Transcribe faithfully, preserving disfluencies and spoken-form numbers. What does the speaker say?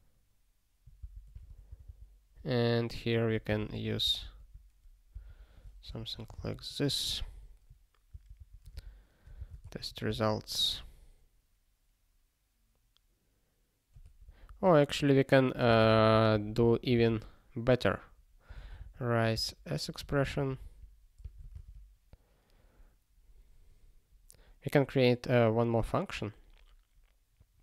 And here we can use something like this. Test results. Oh, actually we can uh, do even better. Raise S expression. We can create uh, one more function.